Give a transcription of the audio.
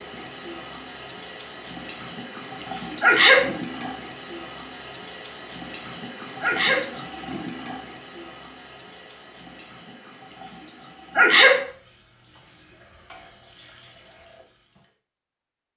(no speech)